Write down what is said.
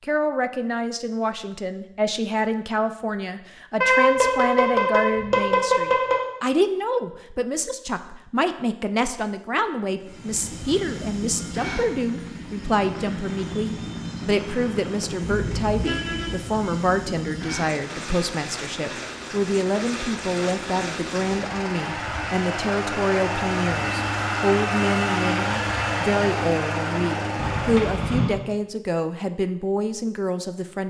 Carol recognized in Washington, as she had in California, a transplanted and guarded Main Street. I didn't know, but Mrs. Chuck might make a nest on the ground the way Miss Peter and Miss Jumper do, replied Jumper meekly. But it proved that Mr. Bert Tybee, the former bartender, desired the postmastership, were the 11 people left out of the Grand Army and the Territorial Pioneers, old men and women, very old and weak, who a few decades ago had been boys and girls of the Frontier.